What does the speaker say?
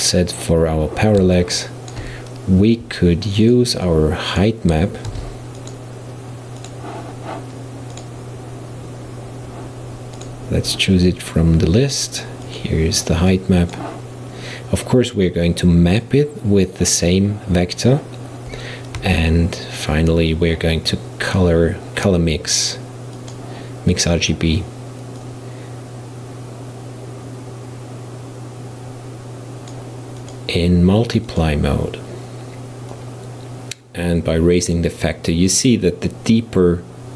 set for our parallax, we could use our height map Let's choose it from the list. Here is the height map. Of course, we're going to map it with the same vector. And finally, we're going to color mix RGB. In multiply mode. And by raising the factor, you see that the deeper